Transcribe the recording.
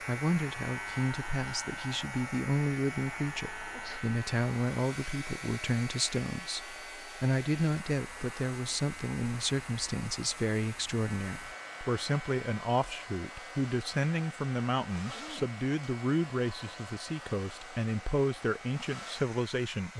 I wondered how it came to pass that he should be the only living creature in a town where all the people were turned to stones, and I did not doubt but there was something in the circumstances very extraordinary. Were simply an offshoot who, descending from the mountains, subdued the rude races of the seacoast and imposed their ancient civilization